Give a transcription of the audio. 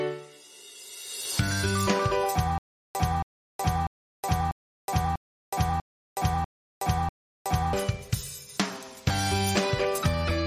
(no speech)